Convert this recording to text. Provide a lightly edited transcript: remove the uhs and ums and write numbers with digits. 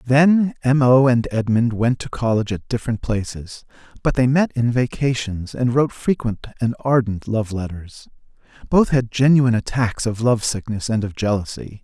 Then M.O. and Edmund went to college at different places, but they met in vacations and wrote frequent and ardent love letters. Both had genuine attacks of lovesickness and of jealousy.